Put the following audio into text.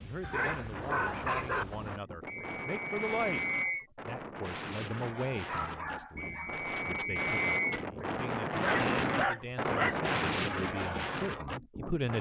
He heard the men in the water shouting to one another, "Make for the light!" That course led them away from the investigation, which they took up. Seeing that the dance on the Sabbath would be uncertain, he put in a